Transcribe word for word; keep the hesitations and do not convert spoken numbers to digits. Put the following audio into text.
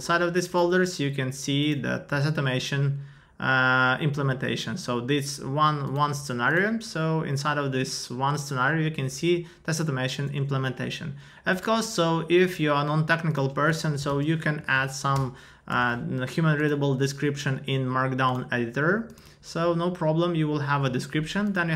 Inside of these folders, you can see the test automation uh, implementation. So this one one scenario. So inside of this one scenario, you can see test automation implementation. Of course, so if you are a non-technical person, so you can add some uh, human readable description in Markdown editor. So no problem, you will have a description. Then you